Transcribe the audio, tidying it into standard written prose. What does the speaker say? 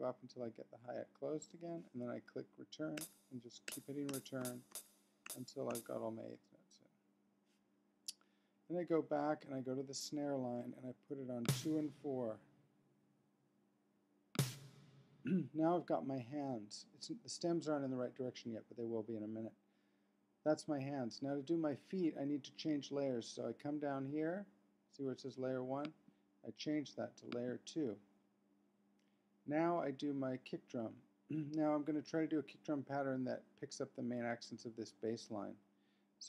off until I get the hi-hat closed again, and then I click return and just keep hitting return until I've got all my eighth notes in. Then I go back and I go to the snare line and I put it on 2 and 4. Now I've got my hands. The stems aren't in the right direction yet, but they will be in a minute. That's my hands. Now to do my feet, I need to change layers. So I come down here, see where it says layer 1? I change that to layer 2. Now I do my kick drum. Now I'm going to try to do a kick drum pattern that picks up the main accents of this bass line.